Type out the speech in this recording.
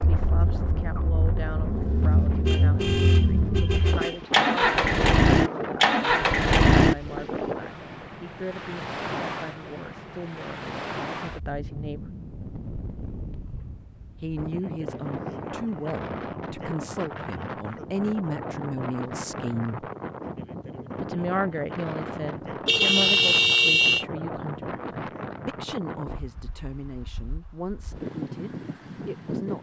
He slaps the cat low down over the brow of the canal. He looked silent and thoughtful, staring into the eyes of my marvelous friend. He feared being surprised by the words still more than his sympathizing neighbor. He knew his uncle too well to consult him on any matrimonial scheme. But to Margaret, he only said, "Your mother goes to sleep. Be sure you come directly." Fiction of his determination once admitted, it was not